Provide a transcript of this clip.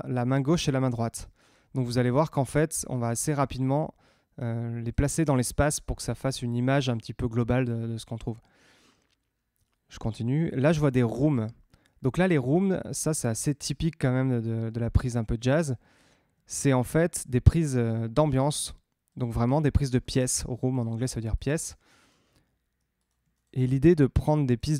la main gauche et la main droite. Donc vous allez voir qu'en fait, on va assez rapidement les placer dans l'espace pour que ça fasse une image un petit peu globale de ce qu'on trouve. Je continue. Là, je vois des rooms. Donc là, les rooms, ça c'est assez typique quand même de la prise un peu jazz. C'est en fait des prises d'ambiance, donc vraiment des prises de pièces. Room en anglais, ça veut dire pièce. Et l'idée de prendre des pistes